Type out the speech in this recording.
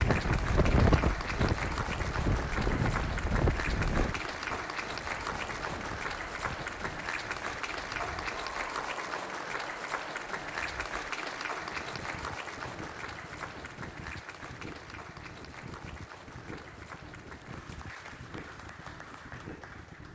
(no speech)